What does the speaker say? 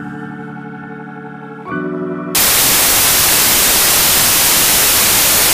(no speech)